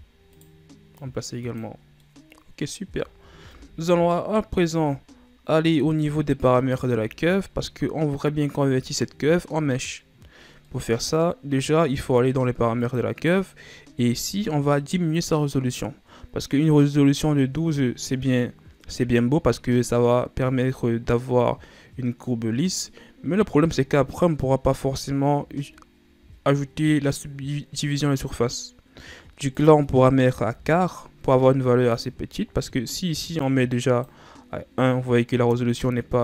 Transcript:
Remplacer également. Ok, super. Nous allons à présent aller au niveau des paramètres de la cuve parce qu'on voudrait bien convertir cette cuve en mèche. Pour faire ça, déjà, il faut aller dans les paramètres de la cuve et ici, on va diminuer sa résolution. Parce qu'une résolution de 12, c'est bien beau parce que ça va permettre d'avoir une courbe lisse. Mais le problème, c'est qu'après, on ne pourra pas forcément ajouter la subdivision de surface. Du coup, là, on pourra mettre à quart pour avoir une valeur assez petite. Parce que si ici, on met déjà à 1, vous voyez que la résolution n'est pas